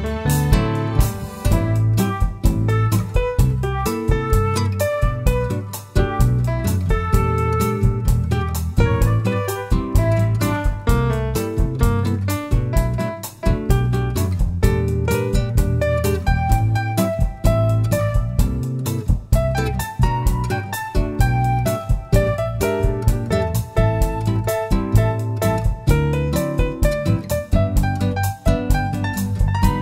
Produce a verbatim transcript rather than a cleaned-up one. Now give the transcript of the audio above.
(no speech)